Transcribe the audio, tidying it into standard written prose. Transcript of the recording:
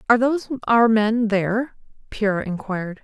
"Are those our men there?" Pierre inquired.